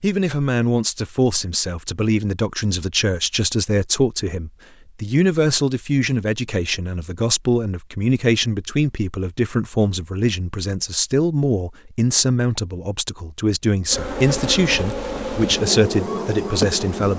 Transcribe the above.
Even if a man wants to force himself to believe in the doctrines of the Church just as they are taught to him, the universal diffusion of education and of the gospel and of communication between people of different forms of religion presents a still more insurmountable obstacle to his doing so. Institution, which asserted that it possessed infallible